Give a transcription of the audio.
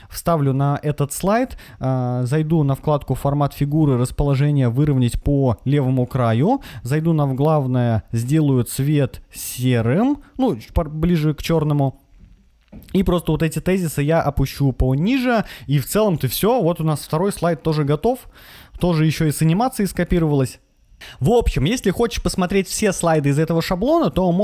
Вставлю на этот слайд, зайду на вкладку «Формат фигуры», расположение выровнять по левому краю, зайду на главное, сделаю цвет серым, ну, ближе к черному. И просто вот эти тезисы я опущу пониже, и в целом-то все. Вот у нас второй слайд тоже готов, тоже еще и с анимацией скопировалось. В общем, если хочешь посмотреть все слайды из этого шаблона, то